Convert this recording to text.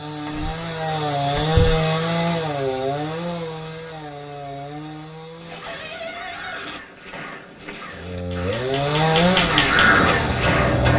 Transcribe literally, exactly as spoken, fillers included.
(no speech)